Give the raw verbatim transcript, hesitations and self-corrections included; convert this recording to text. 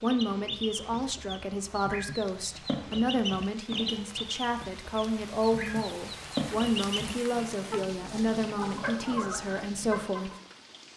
One moment he is awestruck at his father's ghost. Another moment he begins to chaff it, calling it old mole. One moment he loves Ophelia, another moment he teases her, and so forth.